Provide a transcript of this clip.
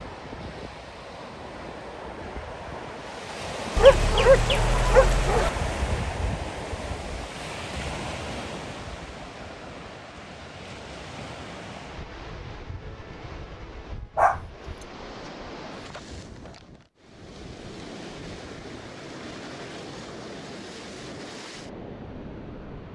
(no speech)